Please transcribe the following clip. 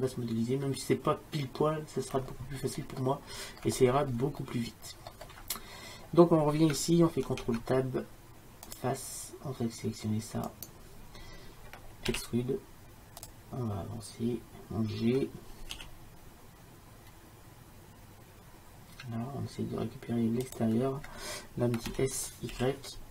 va se modéliser, même si c'est pas pile poil, ce sera beaucoup plus facile pour moi et ça ira beaucoup plus vite. Donc on revient ici, on fait CTRL Tab, face, on va sélectionner ça, extrude, on va avancer, on G, là on essaie de récupérer l'extérieur, là un petit SY,